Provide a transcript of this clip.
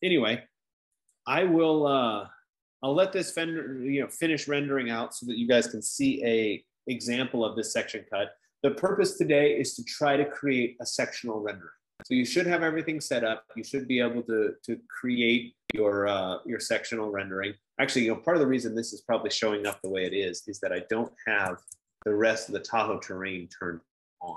anyway, I will, I'll let this finish rendering out so that you guys can see a example of this section cut. The purpose today is to try to create a sectional rendering. So you should have everything set up. You should be able to create your sectional rendering. Actually, part of the reason this is probably showing up the way it is that I don't have the rest of the Tahoe terrain turned on.